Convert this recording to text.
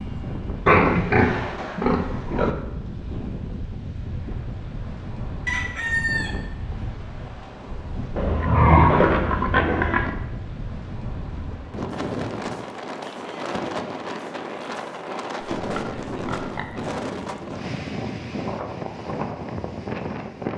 (no speech)